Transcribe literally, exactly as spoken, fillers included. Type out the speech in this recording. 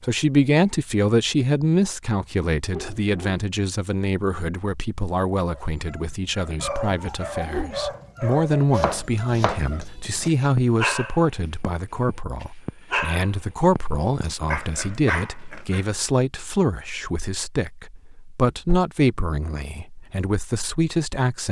So she began to feel that she had miscalculated the advantages of a neighborhood where people are well acquainted with each other's private affairs. More than once behind him to see how he was supported by the corporal. And the corporal, as oft as he did it, gave a slight flourish with his stick, but not vaporingly, and with the sweetest accent